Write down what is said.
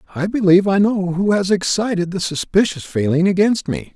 I believe I know who has excited the suspicious feeling against me.